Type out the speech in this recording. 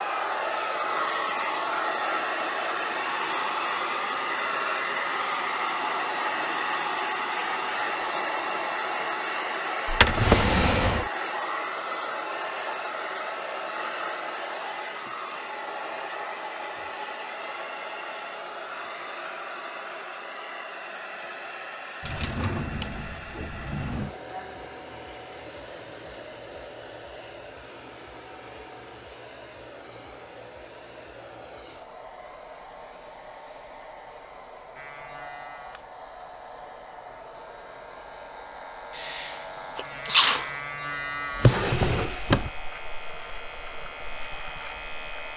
(no speech)